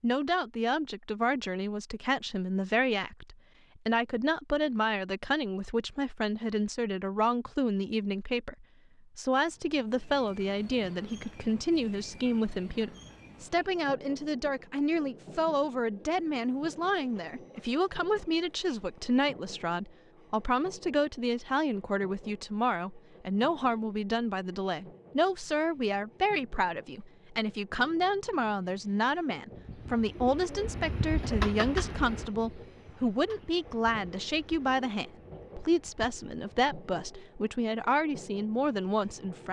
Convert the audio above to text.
No doubt the object of our journey was to catch him in the very act, and I could not but admire the cunning with which my friend had inserted a wrong clue in the evening paper, so as to give the fellow the idea that he could continue his scheme with impunity. Stepping out into the dark, I nearly fell over a dead man who was lying there. If you will come with me to Chiswick tonight, Lestrade, I'll promise to go to the Italian quarter with you tomorrow, and no harm will be done by the delay. No, sir, we are very proud of you, and if you come down tomorrow, there's not a man, from the oldest inspector to the youngest constable, who wouldn't be glad to shake you by the hand. Complete specimen of that bust which we had already seen more than once in France.